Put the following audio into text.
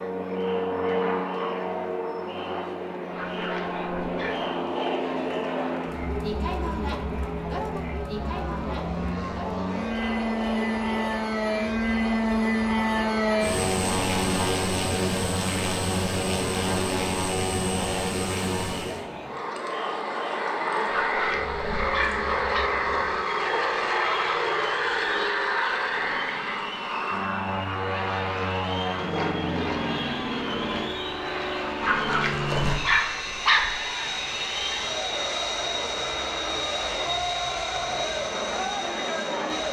(no speech)